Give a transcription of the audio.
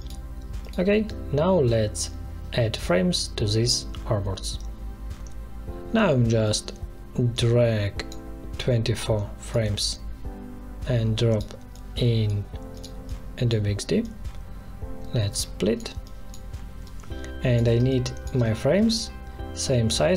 Okay, now let's add frames to these artboards. Now just drag 24 frames and drop in Adobe XD. Let's split, and I need my frames same size